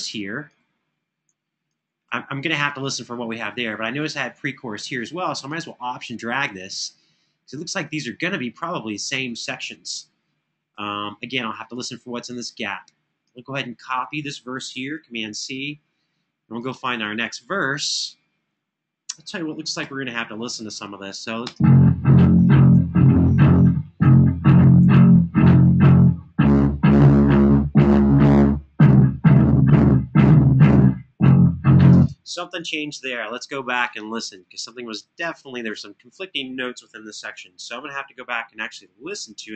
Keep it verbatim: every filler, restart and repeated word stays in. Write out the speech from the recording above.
here. I'm, I'm going to have to listen for what we have there, but I noticed I had pre-chorus here as well, so I might as well option drag this. Because it looks like these are going to be probably the same sections. Um, again, I'll have to listen for what's in this gap. We'll go ahead and copy this verse here, Command C, and we'll go find our next verse. I'll tell you what, it looks like we're going to have to listen to some of this. So. Something changed there. Let's go back and listen, because something was definitely, there's some conflicting notes within this section. So I'm going to have to go back and actually listen to it.